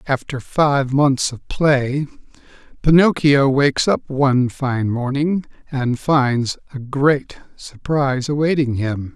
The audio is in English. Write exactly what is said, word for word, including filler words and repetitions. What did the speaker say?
After five months of play, Pinocchio wakes up one fine morning and finds a great surprise awaiting him.